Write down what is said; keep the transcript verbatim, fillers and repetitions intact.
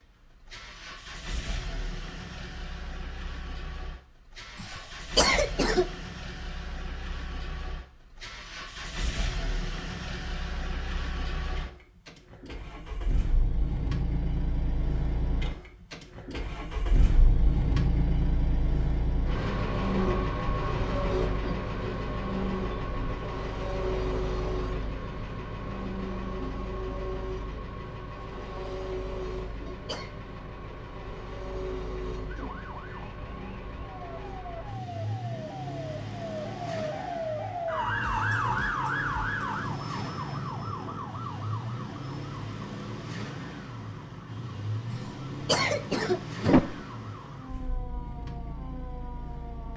(no speech)